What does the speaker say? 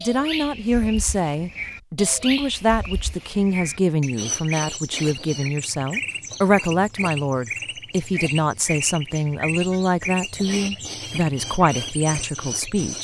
Did I not hear him say, "Distinguish that which the king has given you from that which you have given yourself"? Recollect, my lord, if he did not say something a little like that to you. That is quite a theatrical speech.